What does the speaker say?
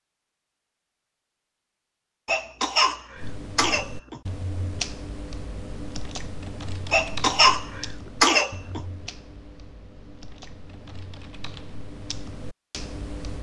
(no speech)